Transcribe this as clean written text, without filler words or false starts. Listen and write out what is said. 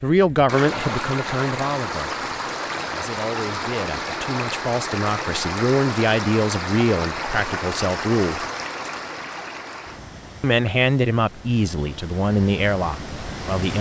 The real government had become a kind of oligarchy, as it always did after too much false democracy ruined the ideals of real and practical self-rule. Men handed him up easily to the one in the airlock, while the